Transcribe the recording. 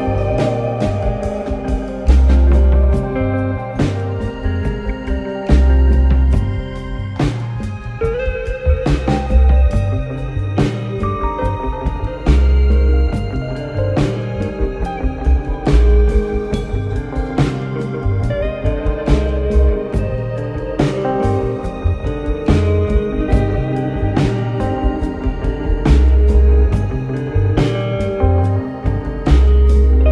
(no speech)